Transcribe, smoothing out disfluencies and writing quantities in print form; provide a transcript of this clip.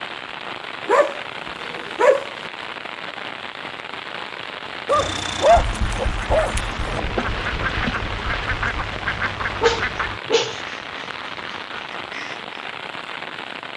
(no speech)